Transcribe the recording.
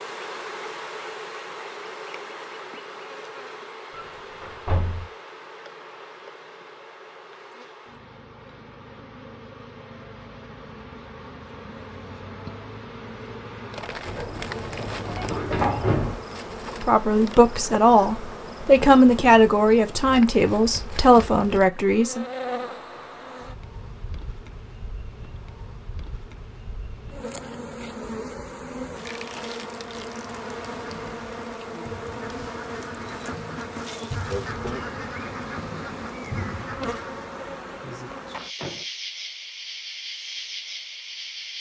Properly books at all. They come in the category of timetables, telephone directories,